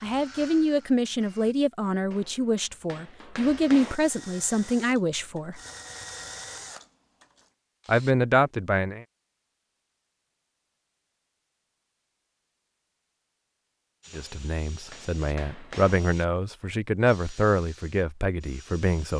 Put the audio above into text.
I have given you a commission of Lady of Honor which you wished for. You will give me presently something I wish for. I've been adopted by an aunt. Just of names, said my aunt, rubbing her nose, for she could never thoroughly forgive Peggotty for being so